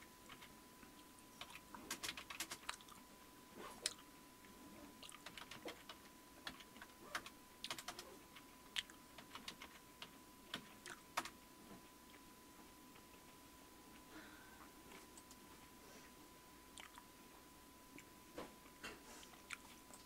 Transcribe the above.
(no speech)